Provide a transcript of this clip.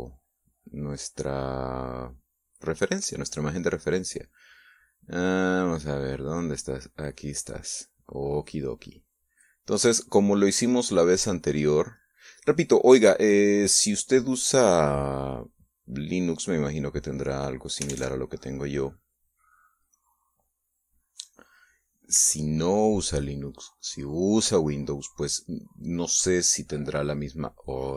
nuestra referencia, nuestra imagen de referencia. Vamos a ver, ¿dónde estás? Aquí estás. Okidoki. Entonces, como lo hicimos la vez anterior, repito, oiga, si usted usa Linux, me imagino que tendrá algo similar a lo que tengo yo. Si no usa Linux, si usa Windows, pues no sé si tendrá la misma...